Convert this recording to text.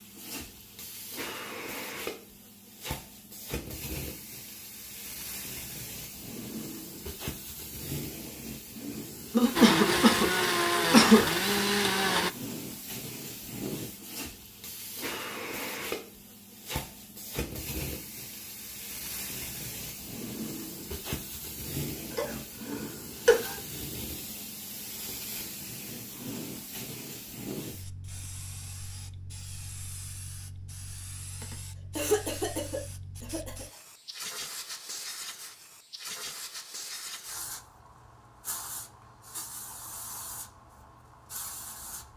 (no speech)